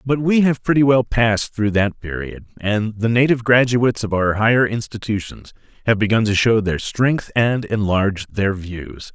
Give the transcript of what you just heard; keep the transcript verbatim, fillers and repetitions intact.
But we have pretty well passed through that period, and the native graduates of our higher institutions have begun to show their strength and enlarge their views.